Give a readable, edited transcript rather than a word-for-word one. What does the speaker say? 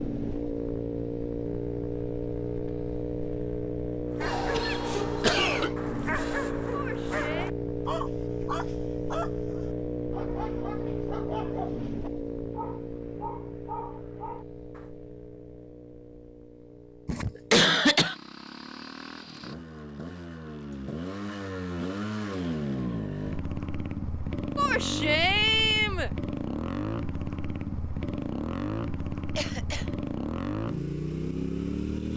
Shame!